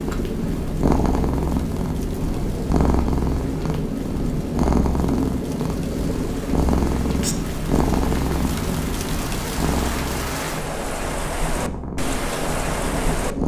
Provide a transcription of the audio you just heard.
(no speech)